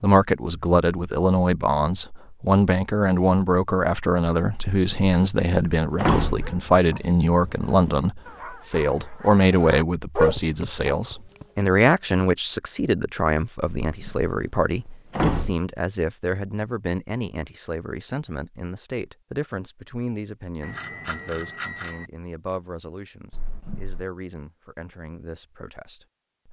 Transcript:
The market was glutted with Illinois bonds, one banker and one broker after another, to whose hands they had been recklessly confided in New York and London, failed or made away with the proceeds of sales. In the reaction which succeeded the triumph of the anti-slavery party, it seemed as if there had never been any anti-slavery sentiment in the state. The difference between these opinions and those contained in the above resolutions is their reason for entering this protest.